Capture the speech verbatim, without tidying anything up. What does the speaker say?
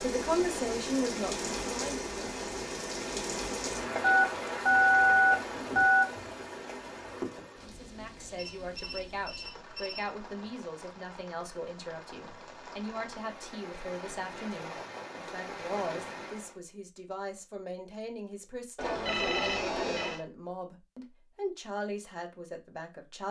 So the conversation was not compliant. Missus Max says you are to break out. Break out with the measles if nothing else will interrupt you. And you are to have tea with her this afternoon. The fact was, this was his device for maintaining his prestige in the mob. And Charlie's hat was at the back of Charlie.